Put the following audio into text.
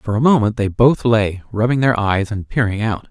For a moment they both lay, rubbing their eyes and peering out.